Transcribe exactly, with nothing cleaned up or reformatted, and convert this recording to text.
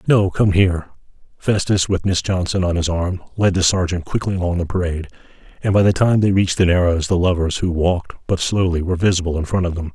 "No, come here." Festus, with Miss Johnson on his arm, led the sergeant quickly along the parade, and by the time they reached the Narrows, the lovers, who walked but slowly, were visible in front of them.